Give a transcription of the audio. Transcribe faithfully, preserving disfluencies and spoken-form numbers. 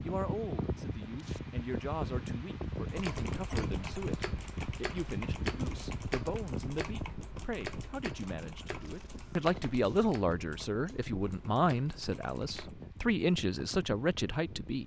"You are old," said the youth, "and your jaws are too weak for anything tougher than suet. Yet you finished the goose, the bones and the beak. Pray, how did you manage to do it?" "I'd like to be a little larger, sir, if you wouldn't mind," said Alice. "Three inches is such a wretched height to be."